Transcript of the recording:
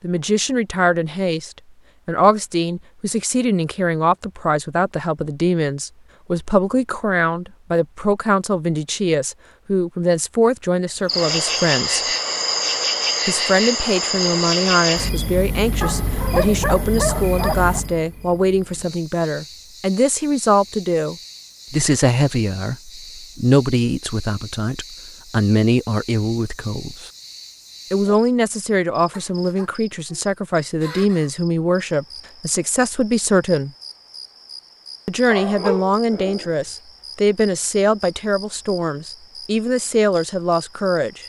The magician retired in haste, and Augustine, who succeeded in carrying off the prize without the help of the demons, was publicly crowned by the proconsul Vindicius, who from thenceforth joined the circle of his friends. His friend and patron Romanianus was very anxious that he should open a school in Tagaste while waiting for something better, and this he resolved to do. This is a heavy hour. Nobody eats with appetite, and many are ill with colds. It was only necessary to offer some living creatures in sacrifice to the demons whom he worshipped, and success would be certain. The journey had been long and dangerous. They had been assailed by terrible storms. Even the sailors had lost courage.